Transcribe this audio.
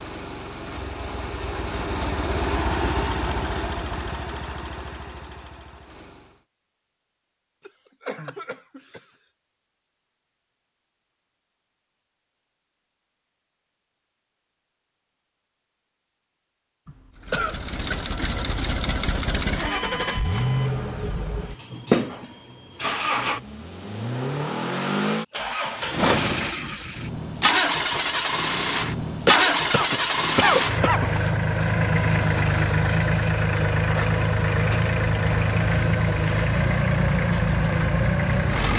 (no speech)